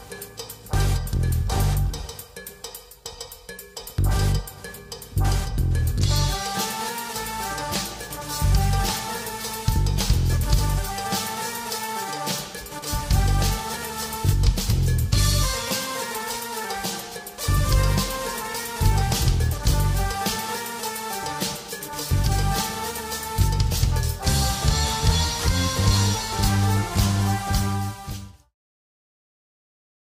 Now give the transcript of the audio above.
(no speech)